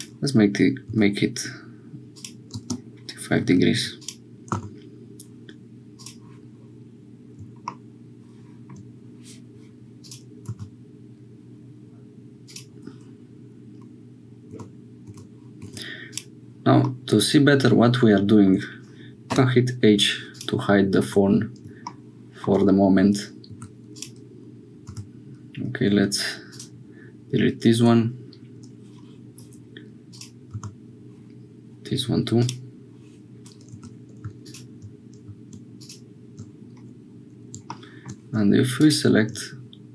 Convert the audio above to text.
Let's make it 5 degrees. Now, to see better what we are doing, you can hit H to hide the phone for the moment. Okay, let's delete this one too. And if we select